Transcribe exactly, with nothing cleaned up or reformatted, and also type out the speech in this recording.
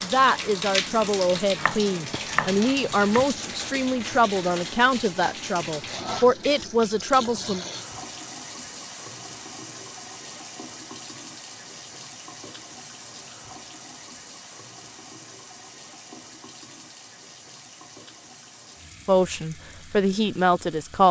That is our trouble, O head Queen, and we are most extremely troubled on account of that trouble, for it was a troublesome potion, for the heat melted his cauldron.